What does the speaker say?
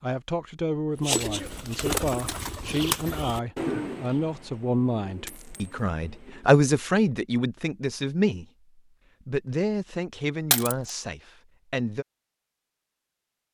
I have talked it over with my wife, and so far, she and I are not of one mind. He cried. I was afraid that you would think this of me. But there, thank heaven, you are safe, and